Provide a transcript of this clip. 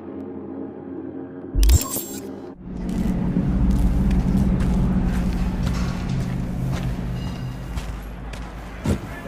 (no speech)